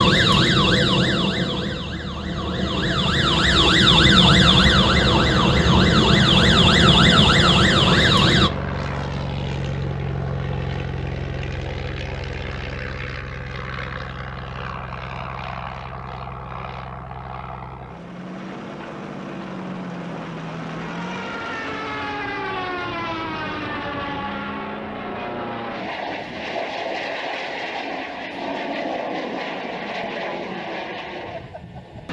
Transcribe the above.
(no speech)